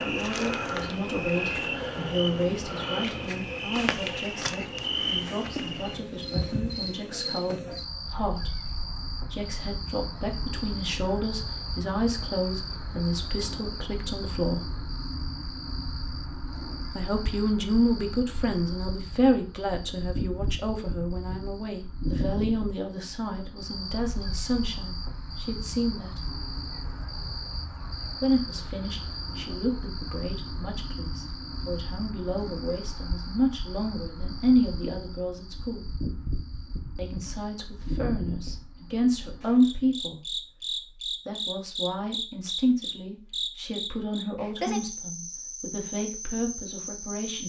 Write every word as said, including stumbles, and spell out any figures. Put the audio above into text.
Water does not obey. Bill raised his right hand high above Jack's head and dropped the butt of his weapon on Jack's skull, hard. Jack's head dropped back between his shoulders, his eyes closed, and his pistol clicked on the floor. I hope you and June will be good friends, and I'll be very glad to have you watch over her when I am away. The valley on the other side was in dazzling sunshine. She had seen that. When it was finished, she looked at the braid, much pleased, for it hung below her waist and was much longer than any of the other girls at school. Taking sides with foreigners, against her own people. That was why, instinctively, she had put on her old homespun, with the vague purpose of reparation